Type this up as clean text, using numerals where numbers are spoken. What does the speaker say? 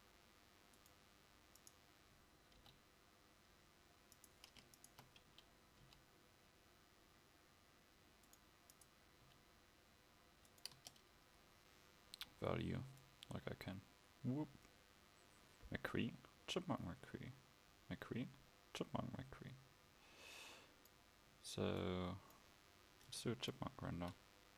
value, like I can whoop McCree, Chipmunk McCree, McCree, Chipmunk McCree. So let's do a Chipmunk render.